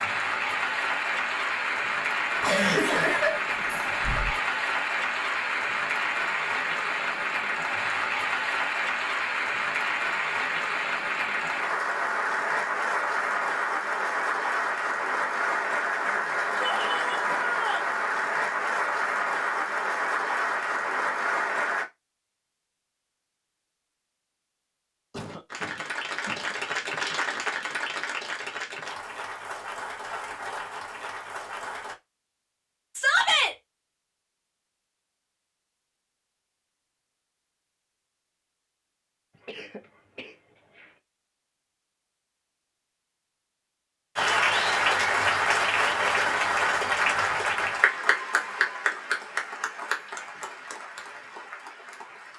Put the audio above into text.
(no speech)